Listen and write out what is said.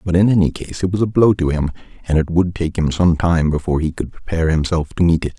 But in any case, it was a blow to him, and it would take him some time before he could prepare himself to meet it.